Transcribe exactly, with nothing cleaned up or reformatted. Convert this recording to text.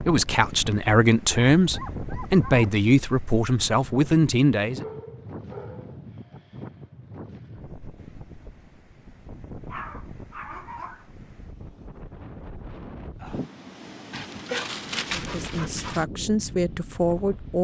It was couched in arrogant terms, and bade the youth report himself within ten days. His instructions were to forward all